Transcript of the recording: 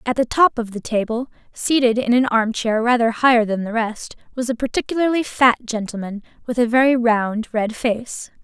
At the top of the table, seated in an armchair rather higher than the rest, was a particularly fat gentleman with a very round, red face.